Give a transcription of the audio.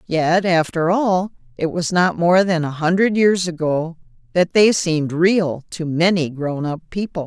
Yet, after all, it was not more than 100 years ago that they seemed real to many grown-up people.